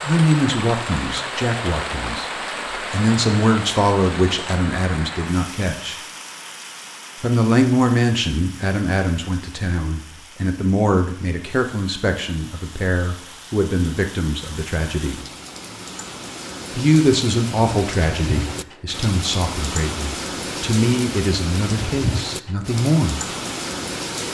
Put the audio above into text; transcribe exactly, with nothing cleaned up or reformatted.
My name is Watkins, Jack Watkins. And then some words followed which Adam Adams did not catch. From the Langmore mansion, Adam Adams went to town, and at the morgue made a careful inspection of a pair who had been the victims of the tragedy. To you, this is an awful tragedy. His tone softened greatly. To me, it is another case, nothing more.